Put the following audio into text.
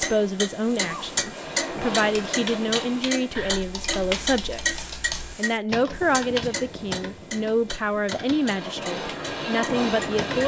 dispose of his own actions, provided he did no injury to any of his fellow subjects; and that no prerogative of the king, no power of any magistrate, nothing but the authority